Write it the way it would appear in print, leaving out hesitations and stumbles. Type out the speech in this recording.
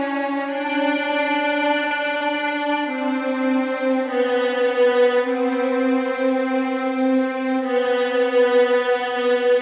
(no speech)